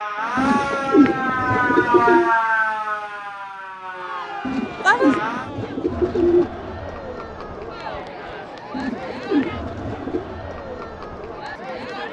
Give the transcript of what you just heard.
(no speech)